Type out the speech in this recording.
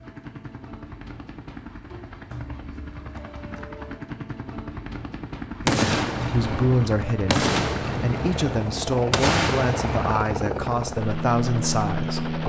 whose wounds are hidden, and each of them stole one glance of the eyes that cost them 1,000 sighs.